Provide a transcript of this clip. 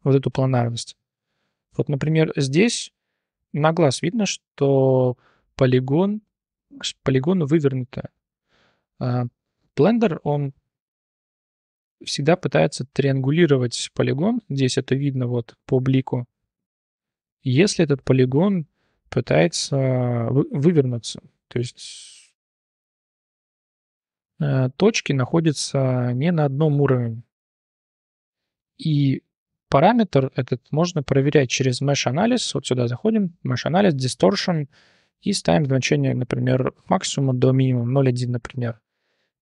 вот эту планарность. Вот, например, здесь на глаз видно, что полигоны вывернуты. Blender, он всегда пытается триангулировать полигон. Здесь это видно вот по блику. Если этот полигон пытается вывернуться, то есть точки находятся не на одном уровне. И параметр этот можно проверять через Mesh-анализ. Вот сюда заходим, Mesh-анализ, Distortion, и ставим значение, например, от максимума до минимума, 0,1, например.